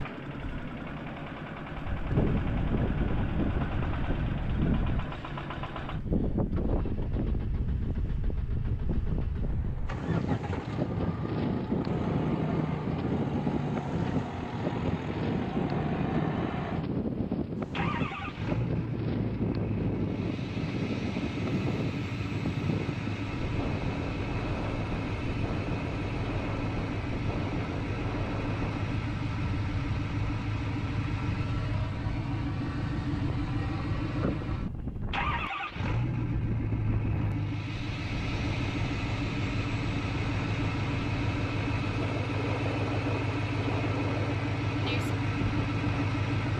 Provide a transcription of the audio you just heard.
(no speech)